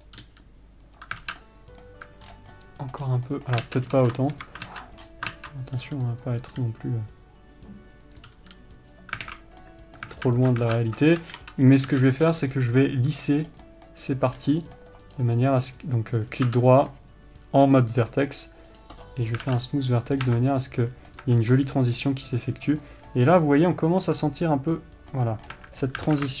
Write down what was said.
Encore un peu, alors peut-être pas autant. Attention, on va pas être non plus trop loin de la réalité. Mais ce que je vais faire, c'est que je vais lisser ces parties de manière à ce que, donc clic droit en mode vertex, et je vais faire un smooth vertex de manière à ce qu'il y ait une jolie transition qui s'effectue. Et là, vous voyez, on commence à sentir un peu, voilà, cette transition